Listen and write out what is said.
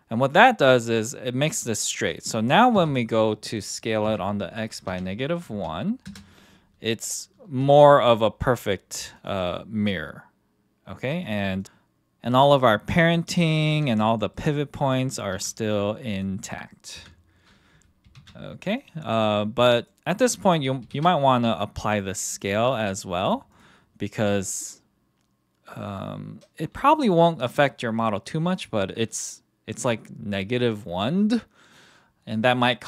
And what that does is it makes this straight. So now when we go to scale it on the x by -1, it's more of a perfect mirror. Okay, and all of our parenting and all the pivot points are still intact. Okay, but at this point you might want to apply the scale as well, because it probably won't affect your model too much, but it's like -1'd, and that might